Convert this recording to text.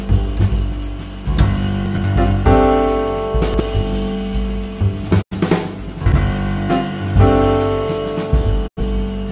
(no speech)